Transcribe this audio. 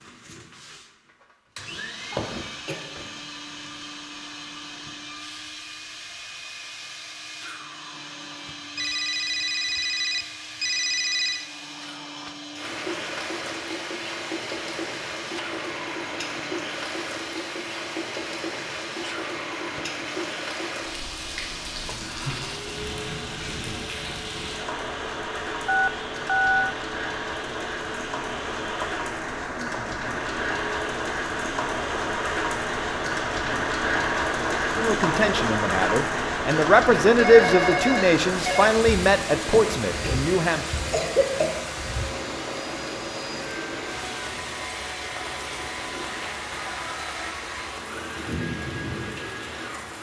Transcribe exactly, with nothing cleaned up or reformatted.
Contention in the matter, and the representatives of the two nations finally met at Portsmouth in New Hampshire.